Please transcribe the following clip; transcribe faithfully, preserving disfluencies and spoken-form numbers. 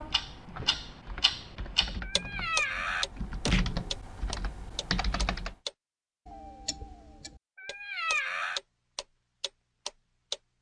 (no speech)